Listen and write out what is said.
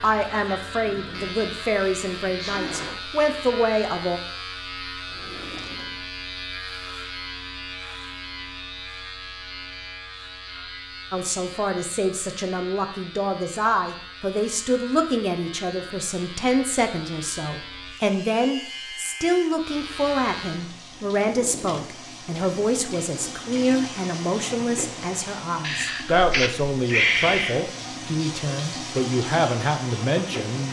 I am afraid the good fairies and brave knights went the way of all. So far to save such an unlucky dog as I, for they stood looking at each other for some 10 seconds or so, and then, still looking full at him, Miranda spoke, and her voice was as clear and emotionless as her eyes. Doubtless only a trifle, he returned, but you haven't happened to mention